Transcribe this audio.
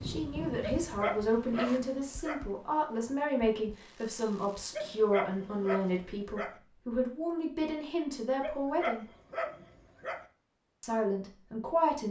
She knew that his heart was open even to the simple, artless merrymaking of some obscure and unlearned people, who had warmly bidden him to their poor wedding. Silent and quiet